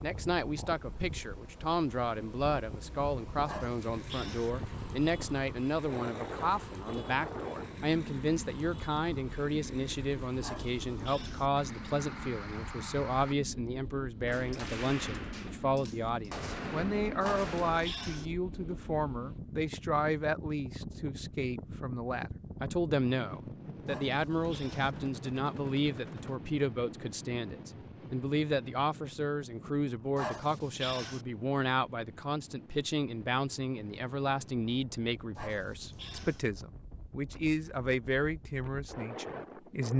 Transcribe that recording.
Next night we stuck a picture, which Tom drawed in blood, of a skull and crossbones on the front door, and next night another one of a coffin on the back door. I am convinced that your kind and courteous initiative on this occasion helped cause the pleasant feeling which was so obvious in the Emperor's bearing at the luncheon which followed the audience. When they are obliged to yield to the former, they strive at least to escape from the latter. I told them no, that the admirals and captains did not believe that the torpedo boats could stand it, and believed that the officers and crews aboard the cockleshells would be worn out by the constant pitching and bouncing and the everlasting need to make repairs. Despotism, which is of a very timorous nature, is